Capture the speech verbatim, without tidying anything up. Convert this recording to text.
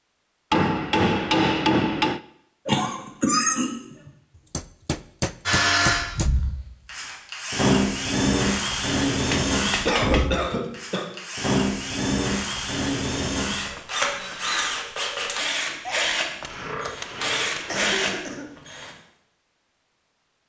(no speech)